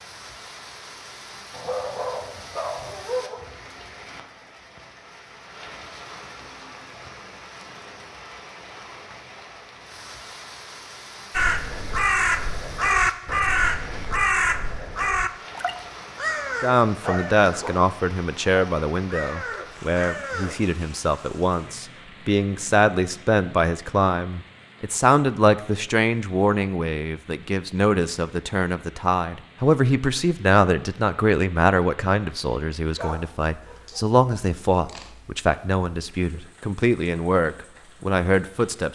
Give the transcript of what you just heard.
Down from the desk and offered him a chair by the window, where he seated himself at once, being sadly spent by his climb. It sounded like the strange warning wave that gives notice of the turn of the tide. However, he perceived now that it did not greatly matter what kind of soldiers he was going to fight, so long as they fought, which fact no one disputed. Completely in work, when I heard footsteps